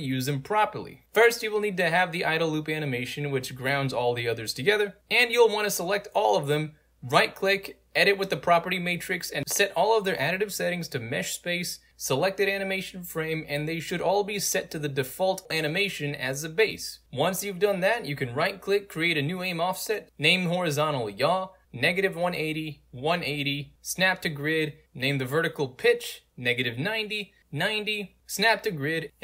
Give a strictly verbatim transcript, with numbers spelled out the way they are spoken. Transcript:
use them properly. First, you will need to have the idle loop animation, which grounds all the others together, and you'll want to select all of them, right-click, edit with the property matrix, and set all of their additive settings to mesh space, selected animation frame, and they should all be set to the default animation as a base. Once you've done that, you can right-click, create a new aim offset, name horizontal yaw, negative one eighty, one eighty, snap to grid, name the vertical pitch, negative ninety, ninety, snap to grid,